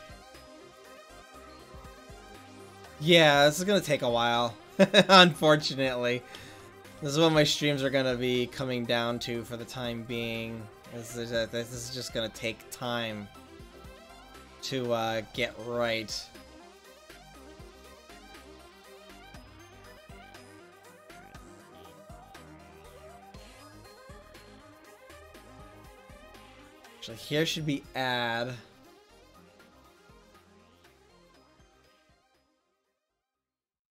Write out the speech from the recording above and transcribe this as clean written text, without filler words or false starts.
Yeah, this is gonna take a while. Unfortunately. This is what my streams are gonna be coming down to for the time being. This is just gonna take time to get right. Actually, here should be add.